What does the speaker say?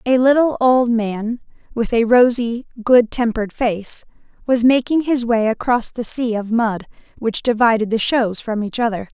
A little old man, with a rosy, good-tempered face, was making his way across the sea of mud which divided the shows from each other.